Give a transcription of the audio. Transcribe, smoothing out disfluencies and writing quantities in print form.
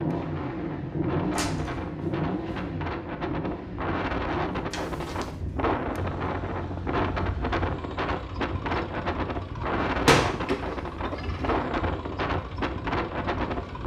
(no speech)